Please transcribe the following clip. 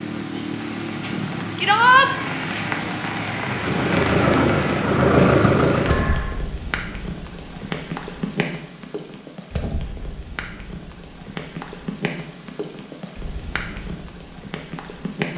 Get up!